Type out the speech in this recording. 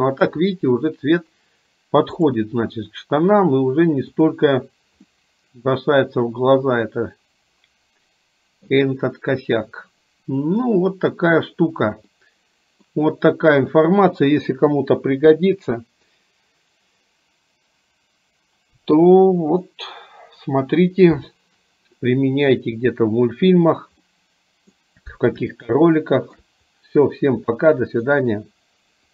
Ну а так, видите, уже цвет подходит, значит, к штанам и уже не столько бросается в глаза этот косяк. Ну, вот такая штука. Вот такая информация. Если кому-то пригодится, то вот смотрите, применяйте где-то в мультфильмах, в каких-то роликах. Все, всем пока, до свидания.